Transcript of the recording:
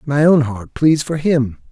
My own heart pleads for him.